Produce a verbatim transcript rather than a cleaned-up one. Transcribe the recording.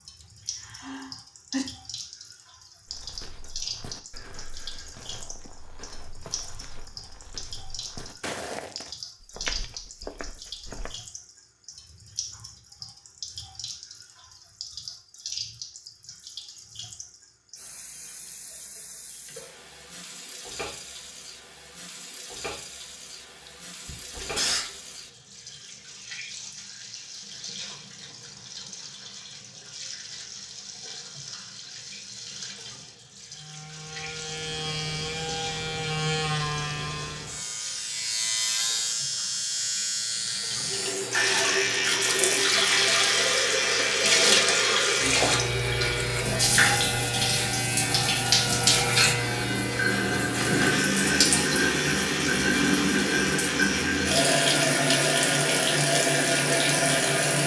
(no speech)